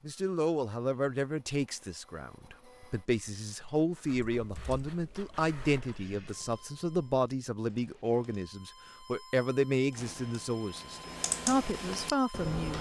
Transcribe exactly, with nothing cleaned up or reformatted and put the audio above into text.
Mister Lowell, however, never takes this ground, but bases his whole theory on the fundamental identity of the substance of the bodies of living organisms wherever they may exist in the solar system. Tarpit was far from new